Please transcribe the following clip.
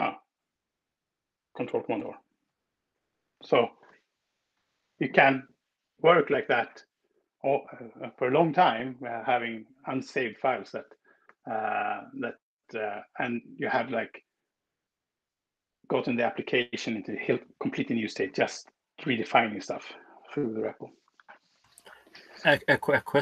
control command R. So you can work like that for a long time, having unsaved files and you have like gotten the application into a completely new state, just redefining stuff through the REPL. A question